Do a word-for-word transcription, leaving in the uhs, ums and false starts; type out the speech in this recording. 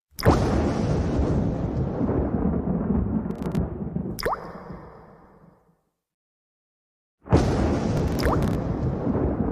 (no speech)